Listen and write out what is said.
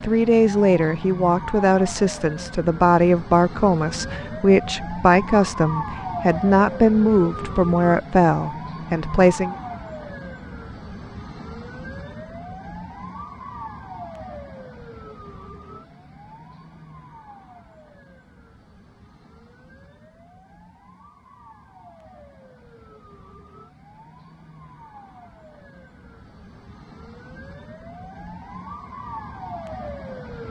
3 days later he walked without assistance to the body of Bar Comus, which, by custom, had not been moved from where it fell, and placing